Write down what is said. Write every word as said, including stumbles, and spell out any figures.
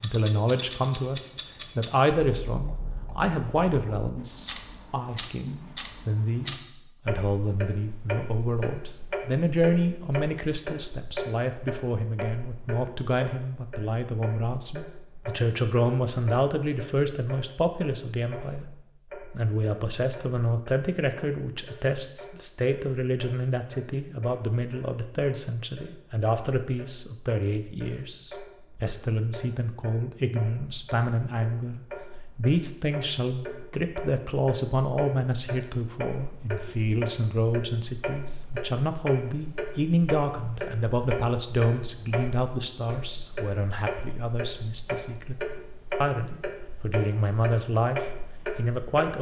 until a knowledge come to us that either is wrong. I have wider realms, I king, than thee, and hold them beneath no overlords. Then a journey on many crystal steps lieth before him again, with naught to guide him but the light of Omrazu. The Church of Rome was undoubtedly the first and most populous of the empire, and we are possessed of an authentic record which attests the state of religion in that city about the middle of the third century, and after a peace of thirty-eight years. Pestilence, heat and cold, ignorance, famine and anger, these things shall grip their claws upon all men as heretofore, in fields and roads and cities, which shall not hold thee. Evening darkened, and above the palace domes gleamed out the stars, where unhappily others missed the secret. Irony, for during my mother's life, he never quite